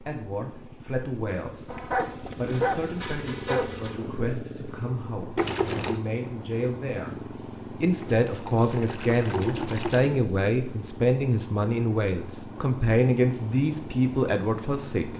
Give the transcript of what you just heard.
Edward fled to Wales, but in 1326 was requested to come home, and remained in jail there, instead of causing a scandal by staying away and spending his money in Wales. To campaign against these people Edward fell sick,